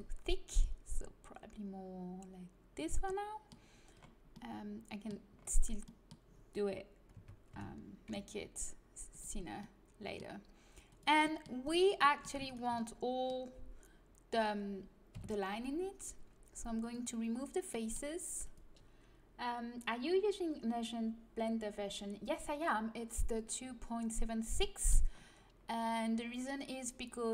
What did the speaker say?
thick, so probably more like this for now. I can still do it, make it thinner later. And we actually want all the line in it, so I'm going to remove the faces. Are you using Legend Blender version? Yes, I am. It's the 2.76, and the reason is because